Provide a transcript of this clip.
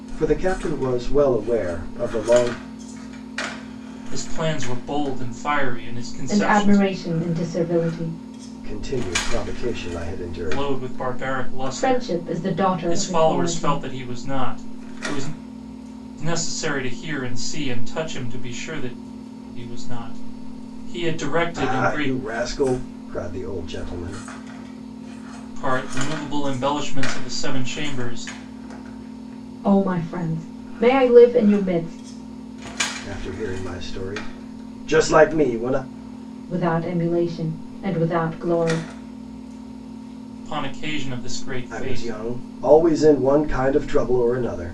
For the captain was well aware of the long... His plans were bold and fiery, and his conceptions... And admiration into servility. Continued provocation I had endured. Glowed with barbaric luster. Friendship is the daughter of his followers felt that he was not. It was necessary to hear and see and touch him to be sure that he was not. He had directed in great... you rascal, cried the old gentleman. Part the movable embellishments of the 7 chambers. Oh, my friends, may I live in your midst. After hearing my story, just like me when I... Without emulation and without glory. Upon occasion of this great fate. I was young, always in one kind of trouble or another.